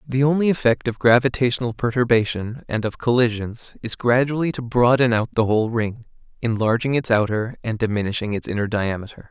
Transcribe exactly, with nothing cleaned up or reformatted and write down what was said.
The only effect of gravitational perturbation and of collisions is gradually to broaden out the whole ring, enlarging its outer and diminishing its inner diameter.